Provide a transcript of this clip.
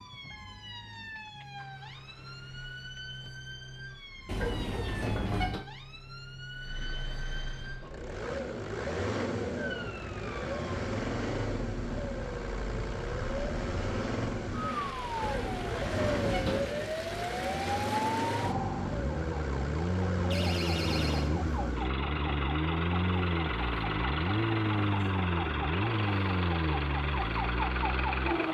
(no speech)